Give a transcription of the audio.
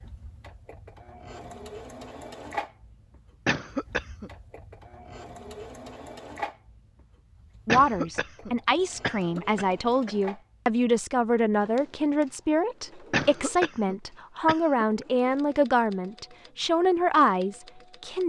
Waters, and ice cream, as I told you. Have you discovered another kindred spirit? Excitement hung around Anne like a garment, shone in her eyes,